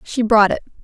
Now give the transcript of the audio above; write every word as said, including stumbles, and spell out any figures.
She brought it.